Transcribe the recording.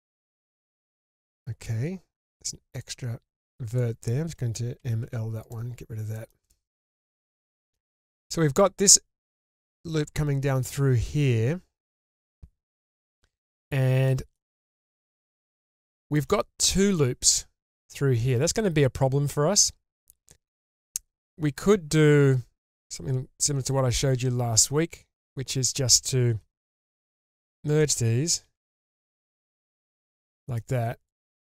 Okay, there's an extra vert there. I'm just going to ML that one, get rid of that. So we've got this loop coming down through here. And we've got 2 loops through here. That's going to be a problem for us. We could do something similar to what I showed you last week, which is just to merge these like that.